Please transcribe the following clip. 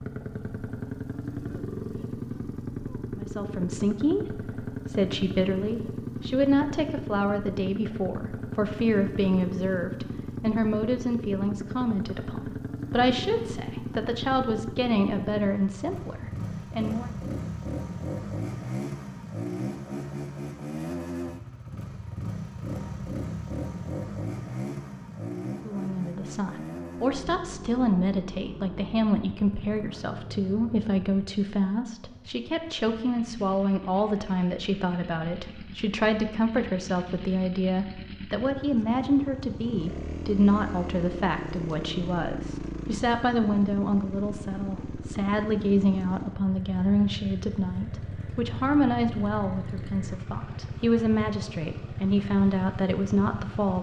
Myself from sinking, said she bitterly. She would not take a flower the day before, for fear of being observed, and her motives and feelings commented upon. But I should say that the child was getting a better and simpler, and more... under the sun. Or stop still and meditate, like the Hamlet you compare yourself to, if I go too fast. She kept choking and swallowing all the time that she thought about it. She tried to comfort herself with the idea that what he imagined her to be did not alter the fact of what she was. She sat by the window on the little settle, sadly gazing out upon the gathering shades of night, which harmonized well with her pensive thought. He was a magistrate, and he found out that it was not the fault